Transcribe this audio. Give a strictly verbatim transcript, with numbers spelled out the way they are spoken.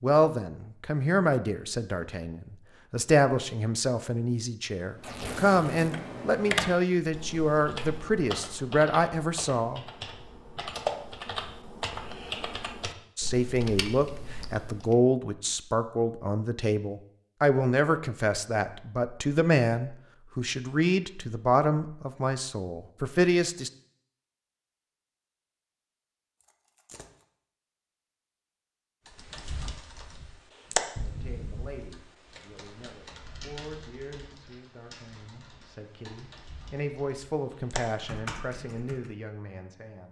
"Well, then, come here, my dear," said D'Artagnan, establishing himself in an easy chair. "Come, and let me tell you that you are the prettiest soubrette I ever saw." Saving a look at the gold which sparkled on the table. "I will never confess that, but to the man who should read to the bottom of my soul. Perfidious dis- the lady will never. Poor dear Monsieur D'Artagnan," said Kitty, in a voice full of compassion, and pressing anew the young man's hand.